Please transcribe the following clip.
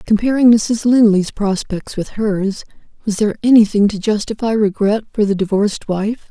Comparing Mrs. Linley's prospects with hers, was there anything to justify regret for the divorced wife?